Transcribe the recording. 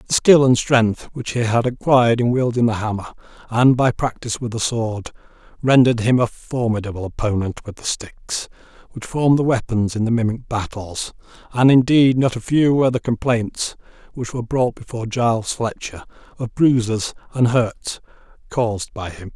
skill and strength which he had acquired in wielding the hammer, and by practice with the sword, rendered him a formidable opponent with the sticks, which formed the weapons in the mimic battles, and indeed not a few were the complaints which were brought before Giles Fletcher of bruises and hurts caused by him.